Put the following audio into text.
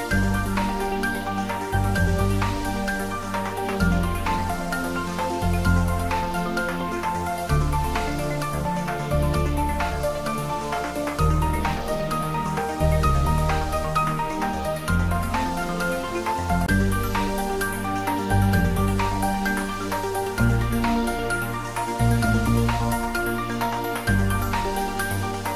(no speech)